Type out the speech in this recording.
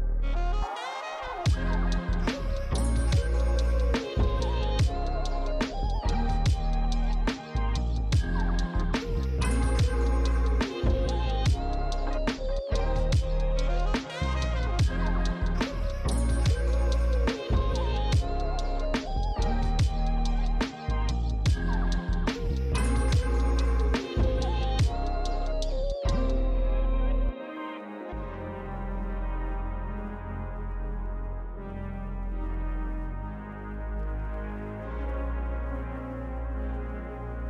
(no speech)